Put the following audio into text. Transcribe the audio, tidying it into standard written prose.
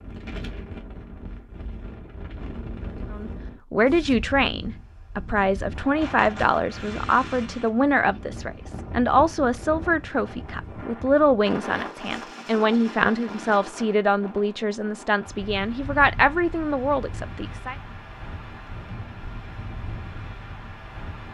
Where did you train? A prize of $25 was offered to the winner of this race, and also a silver trophy cup with little wings on its handle. And when he found himself seated on the bleachers and the stunts began, he forgot everything in the world except the excitement.